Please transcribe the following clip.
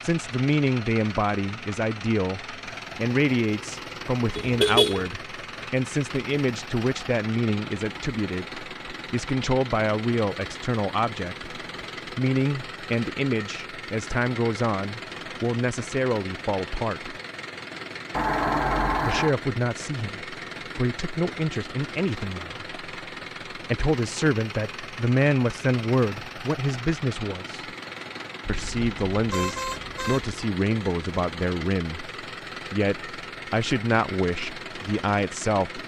since the meaning they embody is ideal and radiates from within outward, and since the image to which that meaning is attributed is controlled by a real external object, meaning and image, as time goes on, will necessarily fall apart. The sheriff would not see him, for he took no interest in anything now, and told his servant that the man must send word what his business was. Perceive the lenses, nor to see rainbows about their rim. Yet I should not wish the eye itself